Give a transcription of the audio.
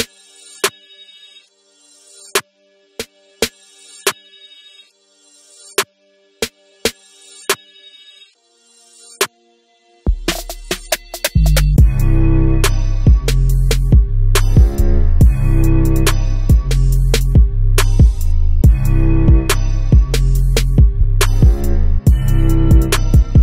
(no speech)